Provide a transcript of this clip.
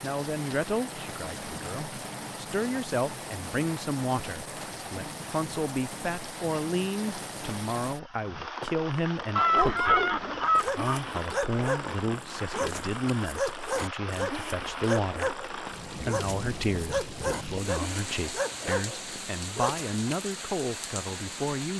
"Now then, Gretel," she cried to the girl, "stir yourself and bring some water. Let Hansel be fat or lean, tomorrow I will kill him and cook him." Ah, how the poor little sister did lament when she had to fetch the water, and how her tears did flow down her cheeks. And buy another coal scuttle before you